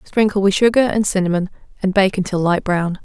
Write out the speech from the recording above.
Sprinkle with sugar and cinnamon and bake until light brown.